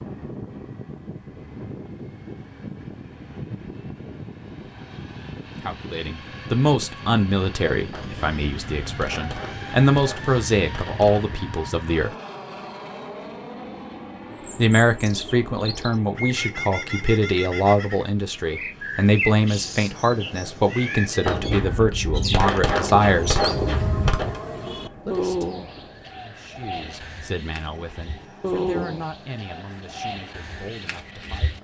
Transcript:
Calculating. The most unmilitary, if I may use the expression, and the most prosaic of all the peoples of the earth. The Americans frequently term what we should call cupidity a laudable industry, and they blame as faint-heartedness what we consider to be the virtue of moderate desires. "Shoes," said Manawyddan, "for there are not any among the shoemakers bold enough to fight us."